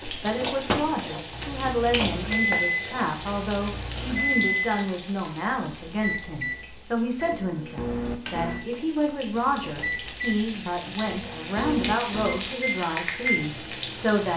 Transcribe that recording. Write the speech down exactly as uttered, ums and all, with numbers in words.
But it was Roger who had led him into this trap, although he deemed it done with no malice against him. So he said to himself that if he went with Roger he but went a roundabout road to the dry sea, so that